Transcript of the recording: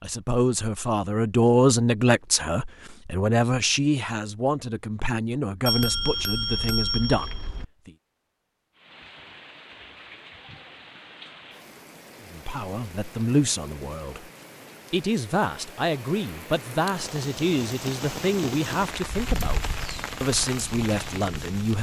I suppose her father adores and neglects her, and whenever she has wanted a companion or a governess butchered, the thing has been done. Power let them loose on the world. It is vast, I agree, but vast as it is the thing we have to think about. Ever since we left London, you have